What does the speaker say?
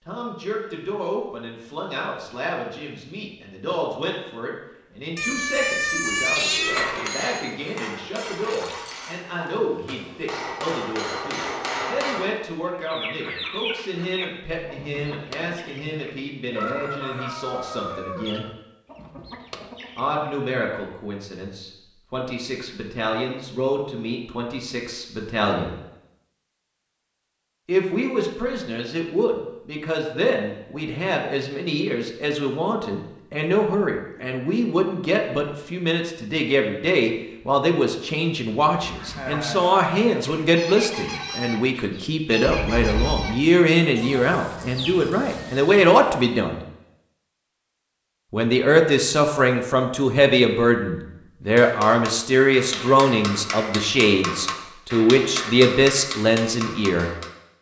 Tom jerked the door open and flung out a slab of Jim's meat, and the dogs went for it, and in 2 seconds he was out of the truck and back again and shut the door, and I knowed he'd fix the other door too. Then he went to work on the nigger, coaxing him and petting him and asking him if he'd been imagining he saw something again. Odd numerical coincidence. 26 battalions rode to meet 26 battalion. If we was prisoners it would, because then we'd have as many years as we wanted and no hurry, and we wouldn't get but a few minutes to dig every day while they was changing watches, and so our hands wouldn't get blistered, and we could keep it up right along, year in and year out, and do it right, and the way it ought to be done. When the earth is suffering from too heavy a burden, there are mysterious groanings of the shades, to which the abyss lends an ear.